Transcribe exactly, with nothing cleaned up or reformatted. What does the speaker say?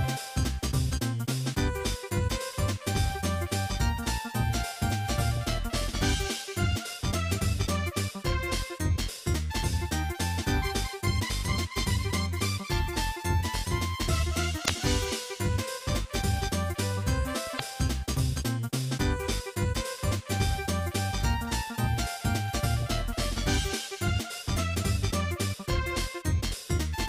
(no speech)